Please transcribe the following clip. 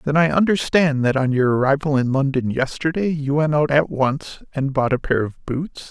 Then I understand that on your arrival in London yesterday, you went out at once and bought a pair of boots?